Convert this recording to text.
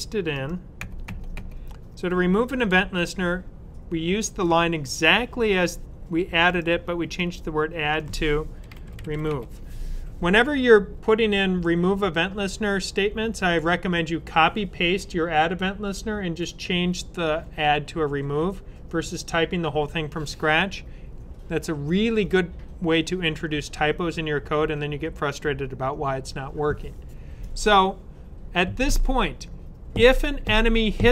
paste it in. So to remove an event listener, we used the line exactly as we added it, but we changed the word add to remove. Whenever you're putting in remove event listener statements, I recommend you copy paste your add event listener and just change the add to a remove versus typing the whole thing from scratch. That's a really good way to introduce typos in your code, and then you get frustrated about why it's not working. So at this point, if an enemy hits